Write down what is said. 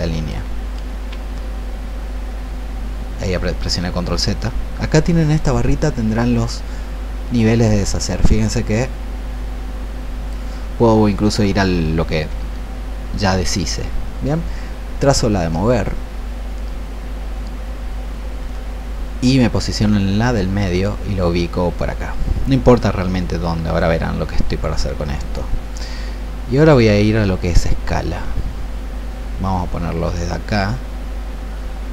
la línea. Ahí presioné Control Z. Acá tienen esta barrita, tendrán los niveles de deshacer. Fíjense que puedo incluso ir a lo que ya deshice. Bien, trazo la de mover y me posiciono en la del medio y lo ubico por acá. No importa realmente dónde, ahora verán lo que estoy por hacer con esto. Y ahora voy a ir a lo que es escala. Vamos a ponerlo desde acá